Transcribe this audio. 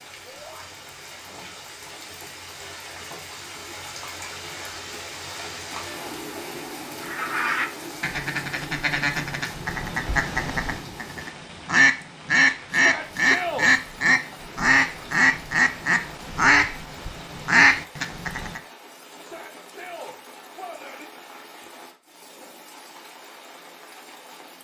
(no speech)